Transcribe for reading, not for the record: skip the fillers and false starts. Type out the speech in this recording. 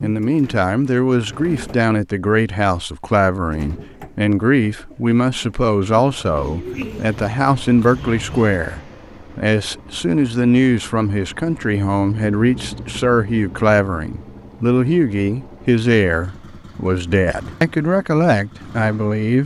In the meantime, there was grief down at the great house of Clavering, and grief, we must suppose also, at the house in Berkeley Square. As soon as the news from his country home had reached Sir Hugh Clavering, little Hughie, his heir, was dead. I could recollect, I believe,